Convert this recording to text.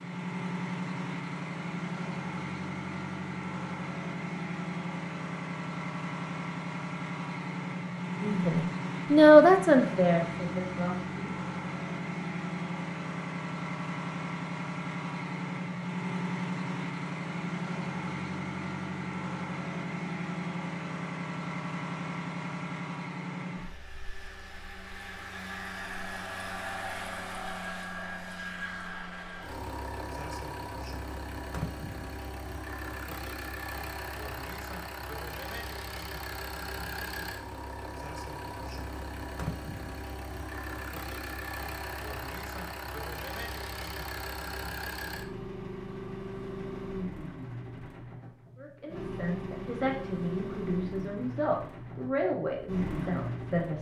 No, that's unfair, said the frog. Activity produces a result. The railway, said the